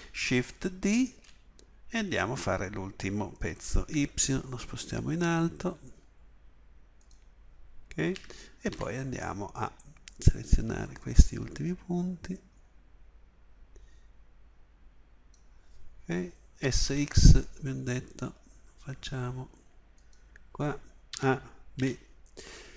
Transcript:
Shift D e andiamo a fare l'ultimo pezzo. Y lo spostiamo in alto, ok, e poi andiamo a selezionare questi ultimi punti, ok. SX abbiamo detto, facciamo qua A, B,